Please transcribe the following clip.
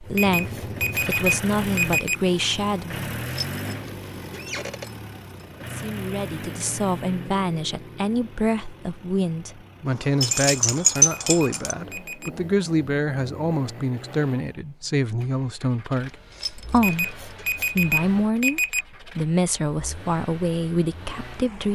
length, it was nothing but a grey shadow. It seemed ready to dissolve and vanish at any breath of wind. Montana's bag limits are not wholly bad, but the grizzly bear has almost been exterminated, save in the Yellowstone Park. And by morning, the miser was far away with a captive dream.